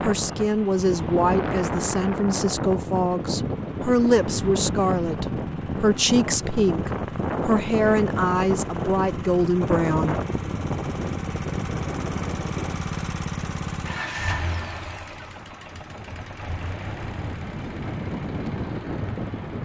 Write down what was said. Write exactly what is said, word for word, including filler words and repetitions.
Her skin was as white as the San Francisco fogs. Her lips were scarlet, her cheeks pink, her hair and eyes a bright golden brown.